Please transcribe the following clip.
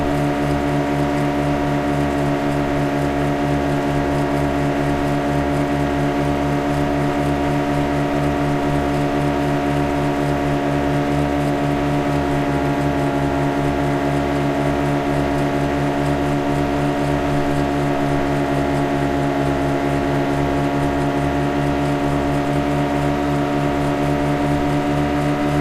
(no speech)